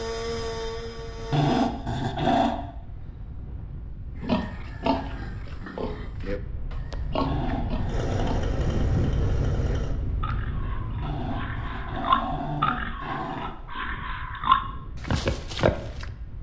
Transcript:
Yep.